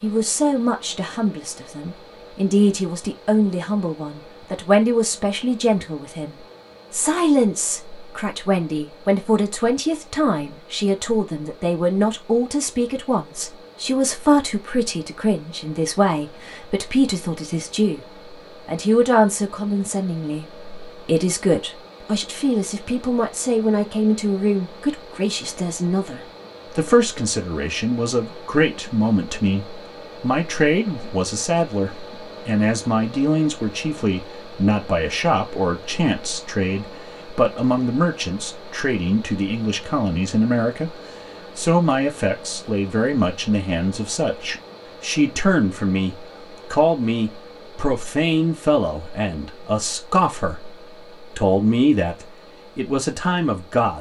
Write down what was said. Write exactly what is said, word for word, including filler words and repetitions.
He was so much the humblest of them, indeed he was the only humble one, that Wendy was specially gentle with him. "Silence!" cried Wendy, when for the twentieth time she had told them that they were not all to speak at once. She was far too pretty to cringe in this way, but Peter thought it his due, and he would answer condescendingly, "It is good." "I should feel as if people might say when I came into a room, 'Good gracious, there's another.'" The first consideration was of great moment to me. My trade was a saddler, and as my dealings were chiefly not by a shop or chance trade, but among the merchants trading to the English colonies in America, so my effects lay very much in the hands of such. She turned from me, called me profane fellow and a scoffer, told me that it was a time of God